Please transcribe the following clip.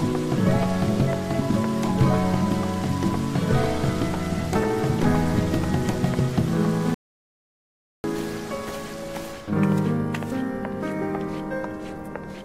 (no speech)